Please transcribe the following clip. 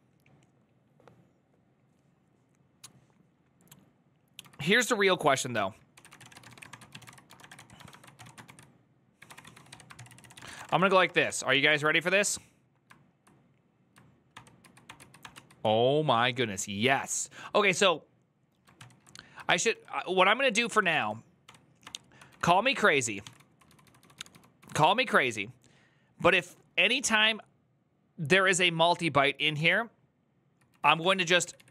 Here's the real question, though. I'm gonna go like this. Are you guys ready for this? Oh my goodness, yes. Okay, so I should, what I'm gonna do for now, call me crazy, but if anytime there is a multi-byte in here, I'm going to just